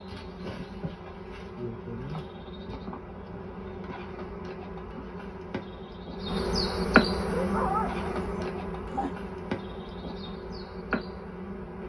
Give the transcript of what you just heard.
(no speech)